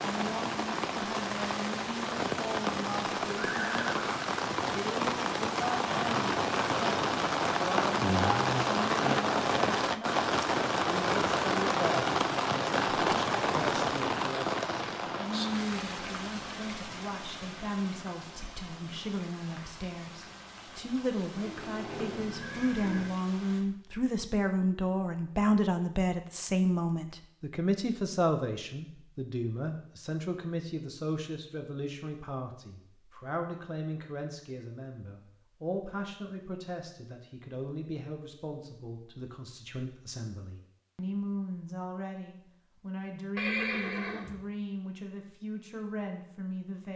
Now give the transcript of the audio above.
Shivering on the upstairs. 2 little red-clad figures flew down the long room, through the spare room door, and bounded on the bed at the same moment. The Committee for Salvation, the Duma, the Central Committee of the Socialist Revolutionary Party, proudly claiming Kerensky as a member, all passionately protested that he could only be held responsible to the Constituent Assembly. Many moons already, when I dreamed an evil dream which of the future rent for me the veil.